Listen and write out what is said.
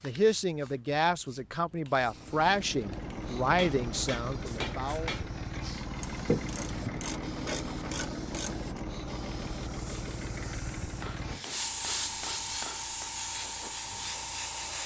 The hissing of the gas was accompanied by a thrashing, writhing sound from the foul.